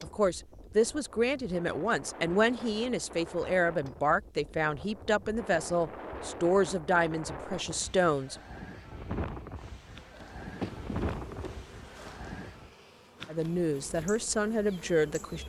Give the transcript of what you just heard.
Of course, this was granted him at once, and when he and his faithful Arab embarked, they found heaped up in the vessel stores of diamonds and precious stones. The news that her son had abjured the Christian